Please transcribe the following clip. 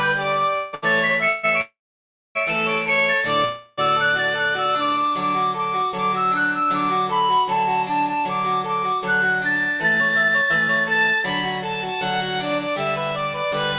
(no speech)